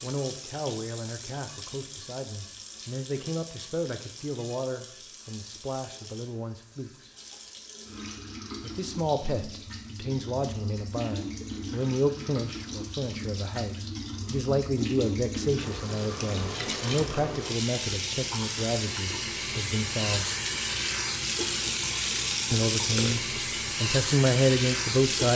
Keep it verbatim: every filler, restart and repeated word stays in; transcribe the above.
One old cow whale and her calf were close beside me, and as they came up to spout I could feel the water from the splash of the little one's flukes. If this small pet obtains lodgment in a barn, or in the oak finish or furniture of a house, it is likely to do a vexatious amount of damage, and no practicable method of checking its ravages has been found. And overcame, and testing my head against the boat side,